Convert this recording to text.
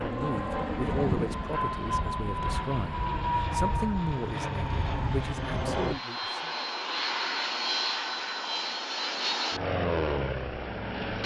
with all of its properties as we have described. Something more is needed, which is absolutely essential.